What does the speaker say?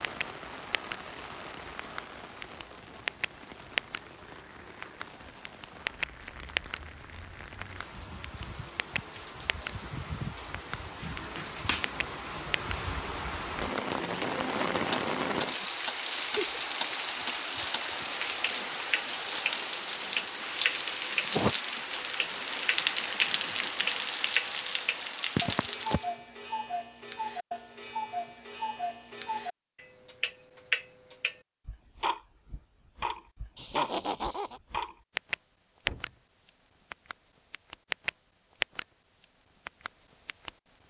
(no speech)